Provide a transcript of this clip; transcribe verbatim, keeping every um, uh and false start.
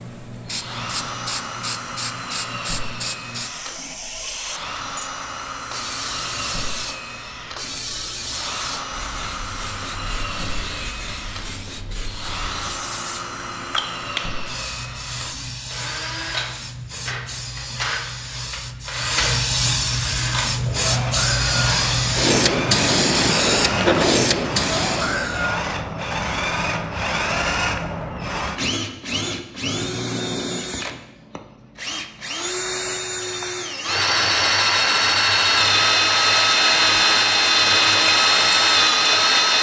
(no speech)